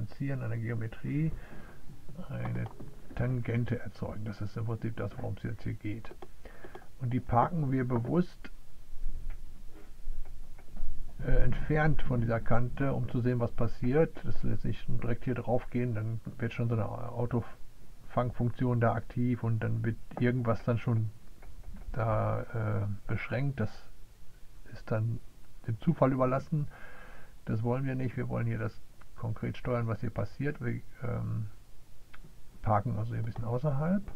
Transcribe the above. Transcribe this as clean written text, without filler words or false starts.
an einer Geometrie eine Tangente erzeugen. Das ist im Prinzip das, worum es jetzt hier geht. Und die parken wir bewusst entfernt von dieser Kante, um zu sehen, was passiert. Das ist jetzt nicht direkt hier drauf gehen, dann wird schon so eine Autofangfunktion da aktiv und dann wird irgendwas dann schon da beschränkt. Das ist dann dem Zufall überlassen. Das wollen wir nicht. Wir wollen hier das konkret steuern, was hier passiert. Wir parken also ein bisschen außerhalb.